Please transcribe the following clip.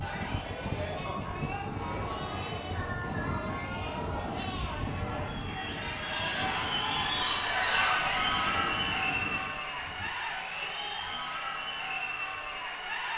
(no speech)